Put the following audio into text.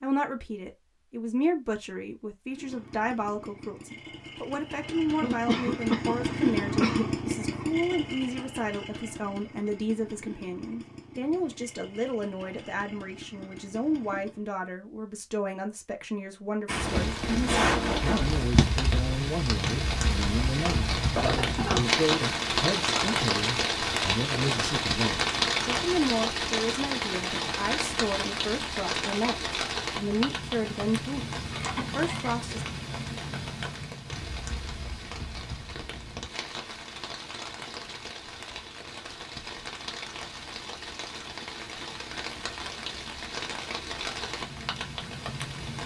I will not repeat it. It was mere butchery, with features of diabolical cruelty. But what affected me more violently than the horrors of the narrative was his cool and easy recital of his own and the deeds of his companions. Daniel was just a little annoyed at the admiration which his own wife and daughter were bestowing on the Specksioneer's wonderful stories, and he Taking the more, there was an idea that I stored in the first frost I met, and the meat cured then too. The first frost is...